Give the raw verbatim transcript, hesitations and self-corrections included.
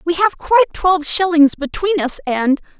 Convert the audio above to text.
We have quite twelve shillings between us, and